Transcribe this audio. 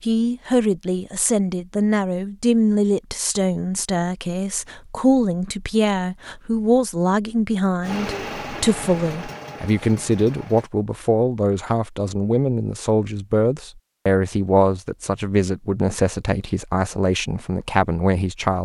He hurriedly ascended the narrow, dimly lit stone staircase, calling to Pierre, who was lagging behind, to follow. "Have you considered what will befall those half-dozen women in the soldiers' berths?" Aware as he was that such a visit would necessitate his isolation from the cabin where his child